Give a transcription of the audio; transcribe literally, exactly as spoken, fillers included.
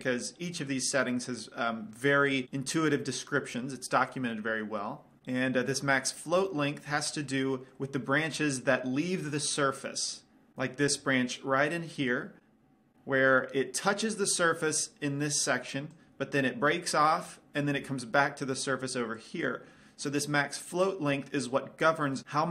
because each of these settings has um, very intuitive descriptions. It's documented very well. And uh, this max float length has to do with the branches that leave the surface, like this branch right in here, where it touches the surface in this section, but then it breaks off and then it comes back to the surface over here. So this max float length is what governs how